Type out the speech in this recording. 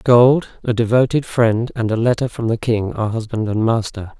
Gold, a devoted friend, and a letter from the king, our husband and master.